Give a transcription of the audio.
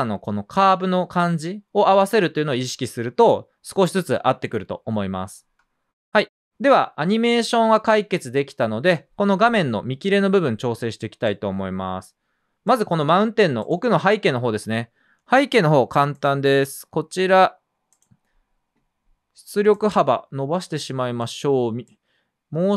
このカーブの感じを合わせるというのを意識すると少しずつ合ってくると思います。はい。では、アニメーションは解決できたので、この画面の見切れの部分調整していきたいと思います。まずこのマウンテンの奥の背景の方ですね。背景の方簡単です。こちら、出力幅伸ばしてしまいましょう。もう